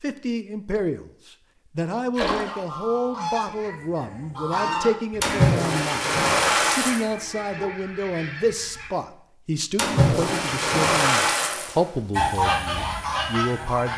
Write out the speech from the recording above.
50 Imperials, then I will drink a whole bottle of rum without taking it for a night, sitting outside the window on this spot." He stooped and pointed to the smoking lamp. "Culpable," told you. "You will pardon